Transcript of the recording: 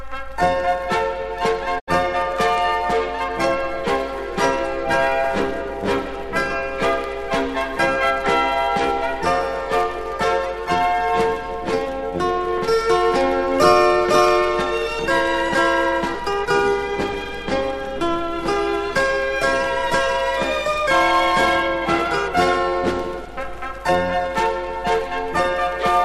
(no speech)